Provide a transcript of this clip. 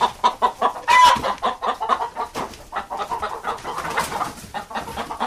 (no speech)